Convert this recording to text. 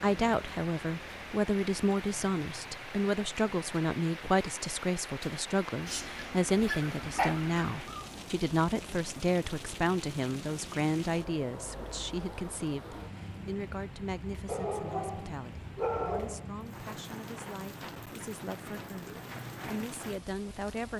I doubt, however, whether it is more dishonest, and whether struggles were not made quite as disgraceful to the strugglers as anything that is done now. She did not at first dare to expound to him those grand ideas which she had conceived in regard to magnificence and hospitality. One strong passion of his life was his love for her, and this he had done without ever